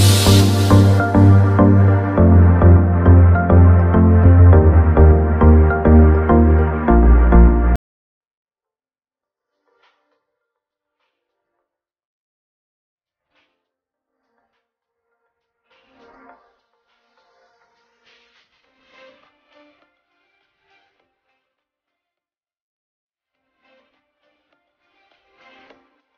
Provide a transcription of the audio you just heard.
(no speech)